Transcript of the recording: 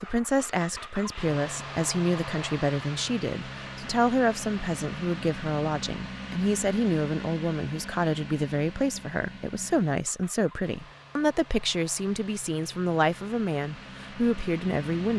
The princess asked Prince Peerless, as he knew the country better than she did, to tell her of some peasant who would give her a lodging, and he said he knew of an old woman whose cottage would be the very place for her. It was so nice and so pretty, and that the pictures seemed to be scenes from the life of a man who appeared in every window.